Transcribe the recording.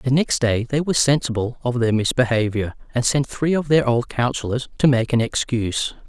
The next day they were sensible of their misbehaviour and sent 3 of their old councillors to make an excuse.